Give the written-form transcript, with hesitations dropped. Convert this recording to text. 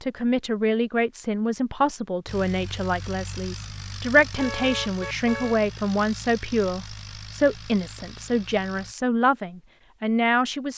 To commit a really great sin was impossible to a nature like Leslie's. Direct temptation would shrink away from one so pure, so innocent, so generous, so loving, and now she was